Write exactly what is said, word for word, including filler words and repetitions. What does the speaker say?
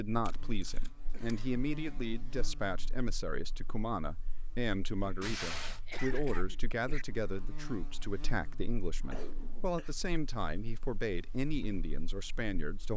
did not please him, and he immediately dispatched emissaries to Cumana and to Margarita with orders to gather together the troops to attack the Englishmen, while at the same time he forbade any Indians or Spaniards to